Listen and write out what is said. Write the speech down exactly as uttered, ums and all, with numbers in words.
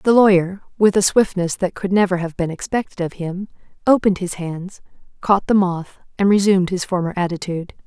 The lawyer, with a swiftness that could never have been expected of him, opened his hands, caught the moth, and resumed his former attitude.